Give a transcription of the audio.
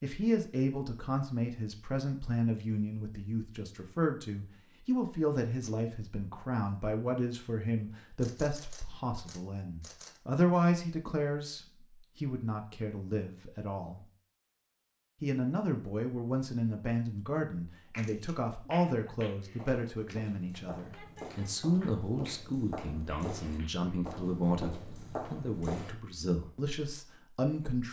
If he is able to consummate his present plan of union with the youth just referred to, he will feel that his life has been crowned by what is for him the best possible end. Otherwise, he declares, he would not care to live at all. He and another boy were once in an abandoned garden, and they took off all their clothes the better to examine each other. And soon a whole school came dancing and jumping through the water on their way to Brazil. Delicious, uncontrolled